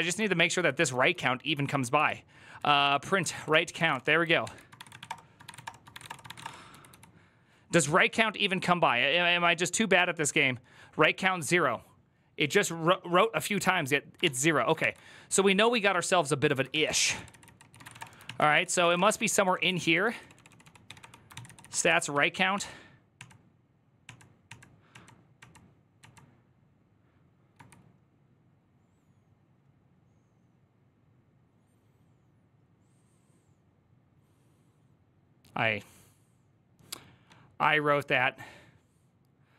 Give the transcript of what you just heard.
I just need to make sure that this right count even comes by. Print right count. There we go. Does right count even come by? Am I just too bad at this game? Right count 0. It just wrote a few times, yet it's 0. Okay, so we know we got ourselves a bit of an ish. All right, so it must be somewhere in here. Stats right count. I wrote that.